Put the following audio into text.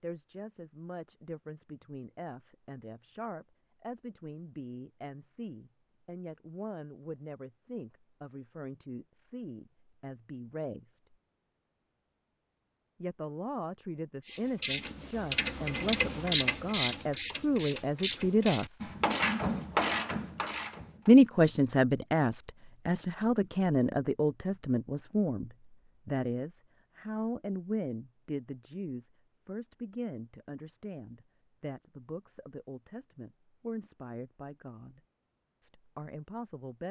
there's just as much difference between F and F sharp as between B and C, and yet one would never think of referring to C as B raised. Yet the law treated this innocent, just, and blessed Lamb of God as cruelly as it treated us. Many questions have been asked as to how the canon of the Old Testament was formed. That is, how and when did the Jews first begin to understand that the books of the Old Testament were inspired by God? Are impossible